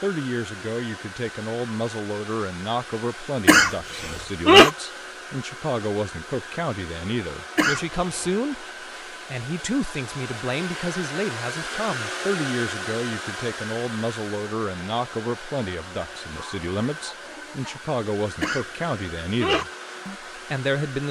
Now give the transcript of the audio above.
30 years ago, you could take an old muzzleloader and knock over plenty of ducks in the city limits. And Chicago wasn't Cook County then either. Will she come soon? And he too thinks me to blame because his lady hasn't come. 30 years ago, you could take an old muzzleloader and knock over plenty of ducks in the city limits. And Chicago wasn't Cook County then either. And there had been